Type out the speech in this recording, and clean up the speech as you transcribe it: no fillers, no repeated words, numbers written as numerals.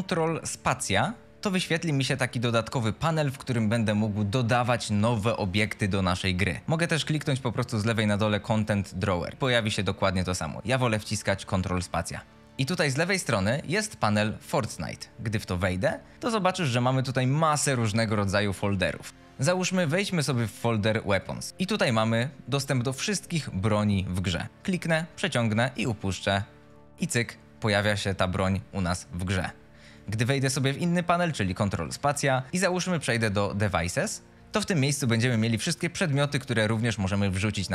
Control Spacja, to wyświetli mi się taki dodatkowy panel, w którym będę mógł dodawać nowe obiekty do naszej gry. Mogę też kliknąć po prostu z lewej na dole Content Drawer. Pojawi się dokładnie to samo. Ja wolę wciskać Control Spacja. I tutaj z lewej strony jest panel Fortnite. Gdy w to wejdę, to zobaczysz, że mamy tutaj masę różnego rodzaju folderów. Załóżmy, wejdźmy sobie w folder Weapons. I tutaj mamy dostęp do wszystkich broni w grze. Kliknę, przeciągnę i upuszczę. I cyk, pojawia się ta broń u nas w grze. Gdy wejdę sobie w inny panel, czyli Control Spacja i załóżmy przejdę do Devices, to w tym miejscu będziemy mieli wszystkie przedmioty, które również możemy wrzucić na